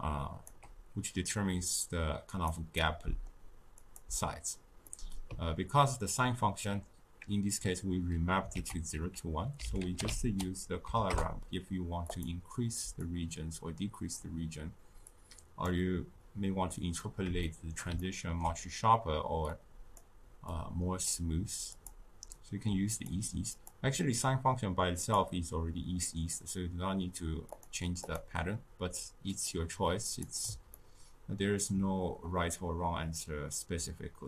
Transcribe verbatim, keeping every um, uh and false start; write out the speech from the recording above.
uh, which determines the kind of gap size. Uh, because the sine function, in this case, we remapped it to zero to one, so we just use the color ramp if you want to increase the regions or decrease the region, or you may want to interpolate the transition much sharper or uh, more smooth. So you can use the east-east. Actually, sine function by itself is already east-east, so you do not need to change the pattern, but it's your choice. It's there is no right or wrong answer specifically.